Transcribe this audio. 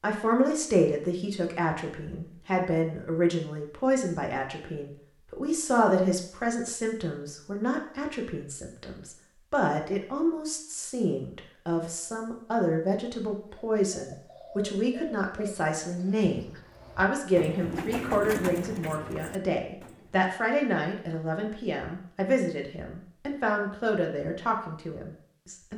I formally stated that he took atropine, had been originally poisoned by atropine, but we saw that his present symptoms were not atropine symptoms, but it almost seemed of some other vegetable poison which we could not precisely name. I was giving him 3/4 rings of morphia a day. That Friday night at 11 p.m., I visited him and found Clodagh there talking to him.